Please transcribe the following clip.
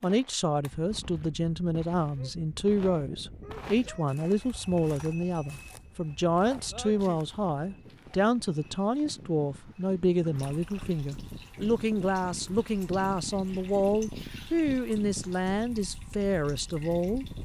On each side of her stood the gentlemen-at-arms in 2 rows, each one a little smaller than the other, from giants 2 miles high down to the tiniest dwarf no bigger than my little finger. Looking glass on the wall, who in this land is fairest of all?